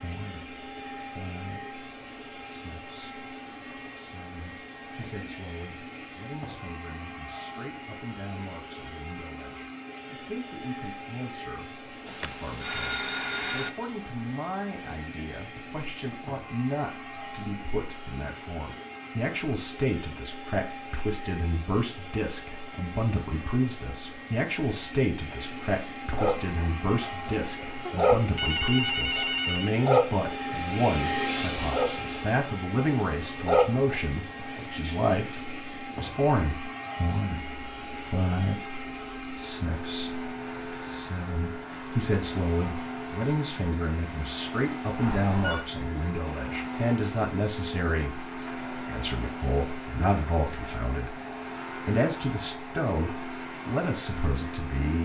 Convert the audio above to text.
She said slowly, letting his finger make these straight up and down marks on the window mesh. I think that you can answer, Barbara. But according to my idea, the question ought not to be put in that form. The actual state of this cracked, twisted, and burst disc abundantly proves this. The actual state of this cracked, twisted, and burst disc abundantly proves this. There remains but one hypothesis, that of a living race to which motion, which is life, is foreign. 4, 5, 6, 7, he said slowly, wetting his finger and making straight up and down marks on the window ledge. Hand is not necessary, answered McCall, not at all confounded. And as to the stone, let us suppose it to be